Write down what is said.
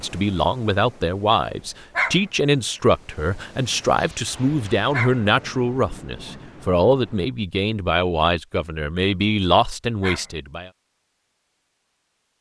to be long without their wives, teach and instruct her, and strive to smooth down her natural roughness, for all that may be gained by a wise governor may be lost and wasted by a